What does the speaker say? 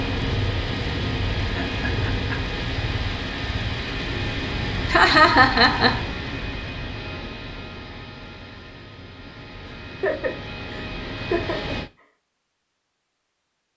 (no speech)